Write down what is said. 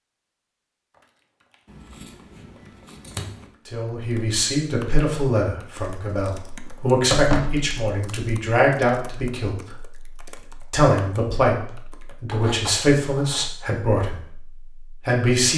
till he received a pitiful letter from Gabelle, who expected each morning to be dragged out to be killed, telling the plight into which his faithfulness had brought him, and beseeching